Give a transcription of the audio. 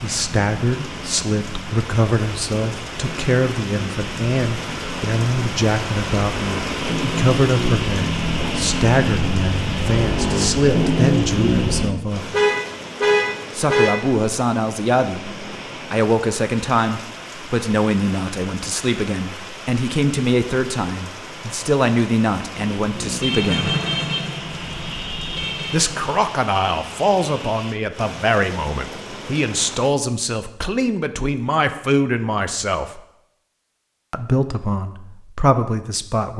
He staggered, slipped, recovered himself, took care of the infant, and, gathering the jacket about her, he covered up her head, staggered again, advanced, slipped, then drew himself up. Sakr Abu Hassan al-Ziyadi. I awoke a second time, but knowing thee not, I went to sleep again. And he came to me a third time, and still I knew thee not, and went to sleep again. This crocodile falls upon me at the very moment. He installs himself clean between my food and myself. Built upon, probably the spot where